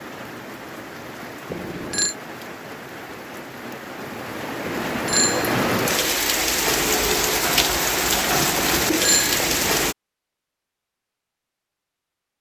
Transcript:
(no speech)